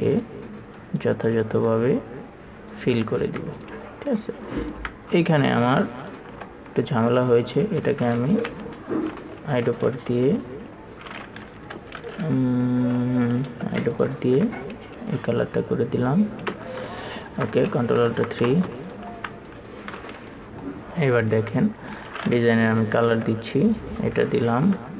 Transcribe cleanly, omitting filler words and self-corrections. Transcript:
যথাযথভাবে ফিল করে দিব। ঠিক আছে, এইখানে আমার একটু ঝামেলা হয়েছে, এটাকে আমি আইডোপার দিয়ে এই কালারটা করে দিলাম। ওকে, Ctrl+Alt+3। এবার দেখেন ডিজাইনের আমি কালার দিচ্ছি, এটা দিলাম,